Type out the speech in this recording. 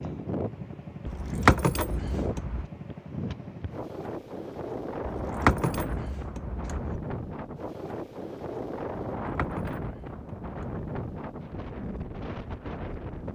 (no speech)